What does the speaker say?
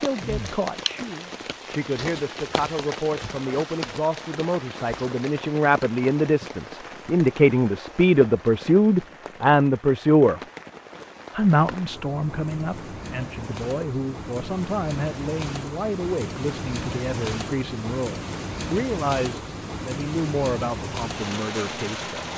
He'll get caught, too. She could hear the staccato reports from the open exhaust of the motorcycle diminishing rapidly in the distance, indicating the speed of the pursued and the pursuer. "A mountain storm coming up," answered the boy, who for some time had lain wide awake listening to the ever-increasing roar. He realized that he knew more about the Compton murder case than